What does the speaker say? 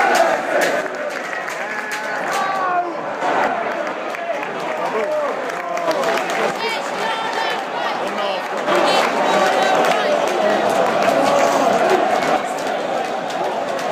(no speech)